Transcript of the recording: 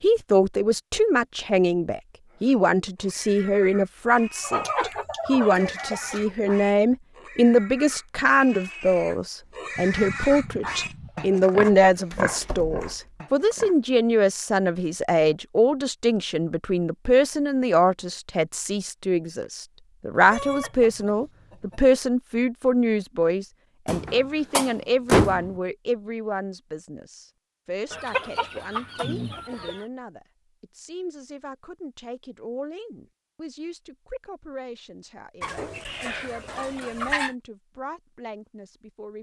He thought there was too much hanging back. He wanted to see her in a front seat. He wanted to see her name in the biggest kind of bills, and her portrait in the windows of the stores. For this ingenuous son of his age, all distinction between the person and the artist had ceased to exist. The writer was personal, the person food for newsboys, and everything and everyone were everyone's business. First I catch one thing and then another. It seems as if I couldn't take it all in. I was used to quick operations, however, and she had only a moment of bright blankness before